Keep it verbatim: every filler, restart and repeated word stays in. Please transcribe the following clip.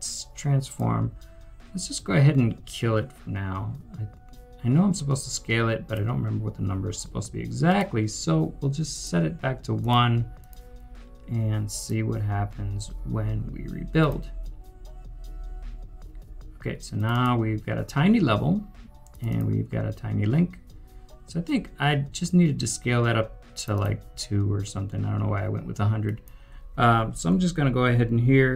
Let's transform. Let's just go ahead and kill it for now. I, I know I'm supposed to scale it, but I don't remember what the number is supposed to be exactly. So we'll just set it back to one and see what happens when we rebuild. Okay, so now we've got a tiny level and we've got a tiny link. So I think I just needed to scale that up to like two or something. I don't know why I went with one hundred. Um, so I'm just gonna go ahead and here